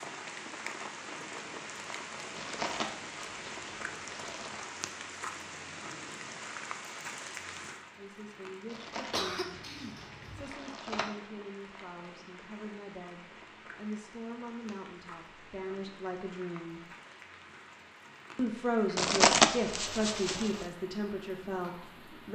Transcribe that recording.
Places were rich perfume. Sister's children came in with flowers and covered my bed, and the storm on the mountaintop vanished like a dream. Froze into a stiff, crusty heap as the temperature fell.